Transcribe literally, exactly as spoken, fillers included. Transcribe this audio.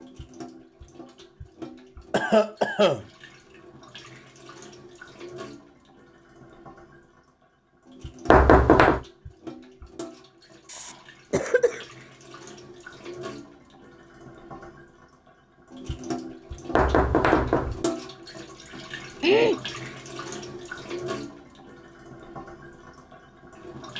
(no speech)